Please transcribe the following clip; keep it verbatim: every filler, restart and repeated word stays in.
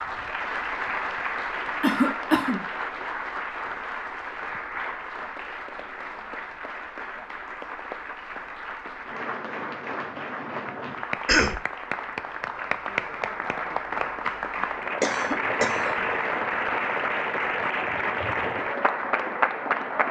(no speech)